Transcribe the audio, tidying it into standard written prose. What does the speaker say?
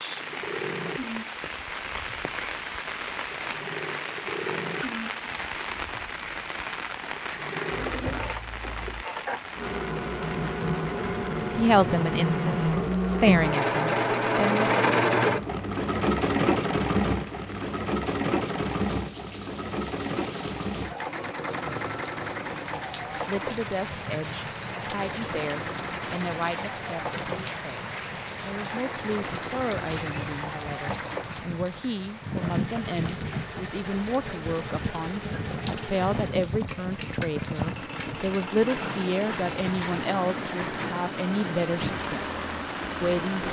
Mhm. Mhm. He held them an instant, staring at them. Then, slid to the desk edge, tightened there, and the ride was kept to its place. There was no clue to thorough identity in the letter, and were he, or Marian M., with even more to work upon, had failed at every turn to trace her, there was little fear that anyone else would have any better success. Waiting